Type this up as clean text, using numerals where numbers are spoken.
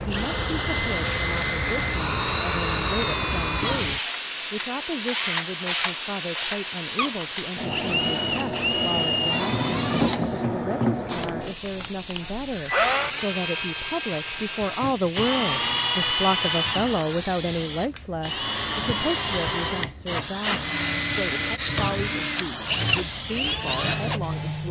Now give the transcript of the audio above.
He must be prepared for an opposition at any rate of 10 days, which opposition would make his father quite unable to entertain requests while it lasted. The registrar, if there is nothing better, so that it be published before all the world. This block of a fellow, without any legs left, is supposed to represent Sir Guy. So to catch folly in truth would soon fall headlong into